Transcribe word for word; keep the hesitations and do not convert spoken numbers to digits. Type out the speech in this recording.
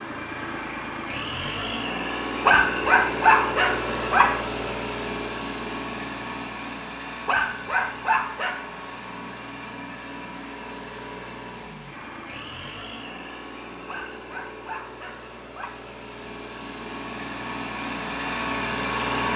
(no speech)